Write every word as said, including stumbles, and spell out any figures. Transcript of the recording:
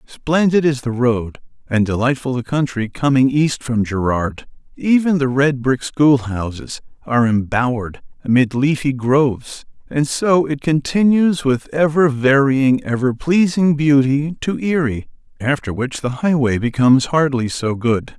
Splendid is the road, and delightful the country coming east from Girard. Even the red brick schoolhouses are embowered amid leafy groves, and so it continues with ever-varying, ever-pleasing beauty to Erie, after which the highway becomes hardly so good.